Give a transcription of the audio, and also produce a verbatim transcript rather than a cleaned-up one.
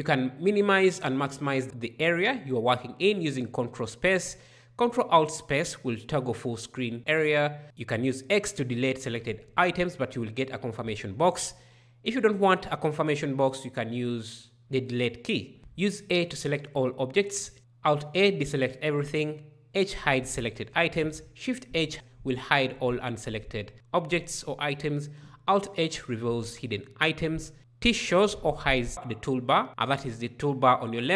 You can minimize and maximize the area you are working in using Control Space. Control Alt Space will toggle full screen area. You can use X to delete selected items, but you will get a confirmation box. If you don't want a confirmation box, you can use the delete key. Use A to select all objects. Alt A deselect everything. H hide selected items. Shift H will hide all unselected objects or items. Alt H reveals hidden items. T shows or hides the toolbar, and that is the toolbar on your left.